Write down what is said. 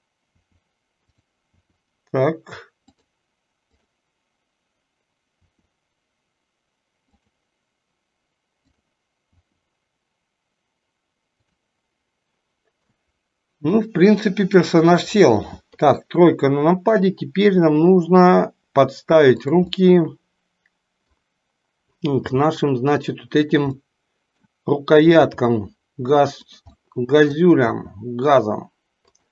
Tak. Ну, в принципе, персонаж сел. Так, тройка на нападе. Теперь нам нужно подставить руки к нашим, значит, вот этим рукояткам, газюлям, газом.